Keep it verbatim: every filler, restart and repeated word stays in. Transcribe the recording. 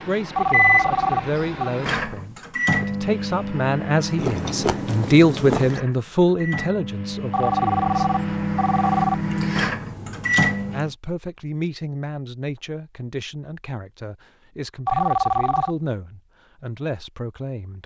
Grace begins at the very lowest point. It takes up man as he is and deals with him in the full intelligence of what he is. As perfectly meeting man's nature, condition, and character is comparatively little known and less proclaimed.